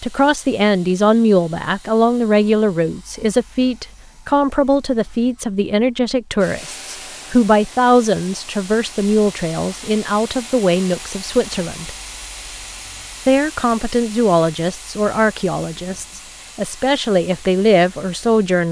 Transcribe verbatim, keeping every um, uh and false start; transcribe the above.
To cross the Andes on muleback along the regular routes is a feat comparable to the feats of the energetic tourists who by thousands traverse the mule trails in out-of-the-way nooks of Switzerland. They are competent zoologists or archaeologists, especially if they live or sojourn